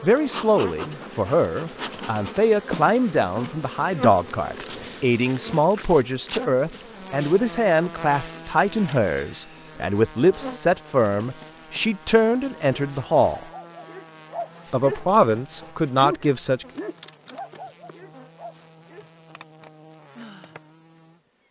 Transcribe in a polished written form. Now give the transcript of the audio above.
Very slowly, for her, Anthea climbed down from the high dog-cart, aiding Small Porges to earth, and with his hand clasped tight in hers, and with lips set firm, she turned and entered the hall. Of a province could not give such